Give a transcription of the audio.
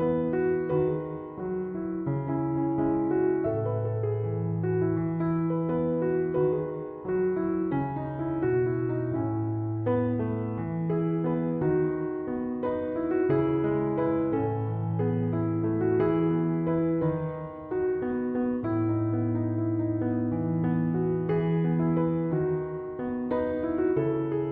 (no speech)